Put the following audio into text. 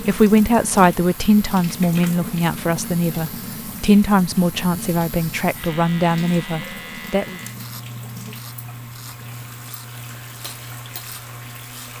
If we went outside, there were 10 times more men looking out for us than ever. 10 times more chance of our being tracked or run down than ever.